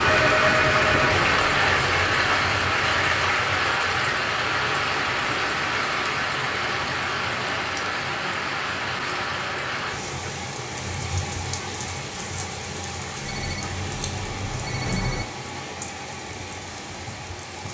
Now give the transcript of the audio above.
(no speech)